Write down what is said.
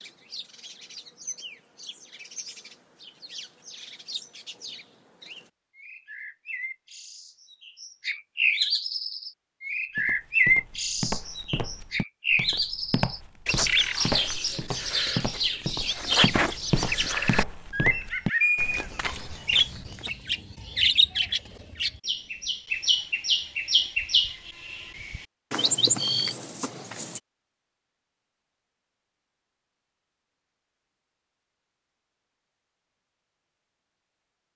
(no speech)